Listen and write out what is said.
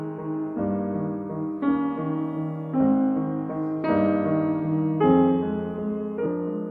(no speech)